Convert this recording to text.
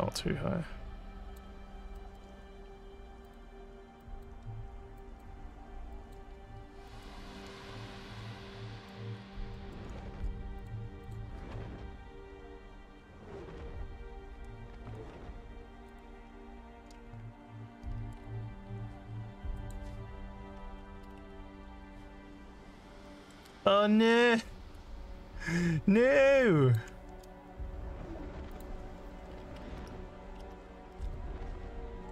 Not too high. Oh no! No!